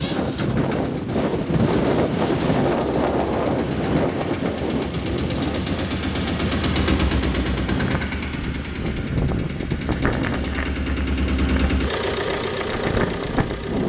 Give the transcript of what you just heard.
(no speech)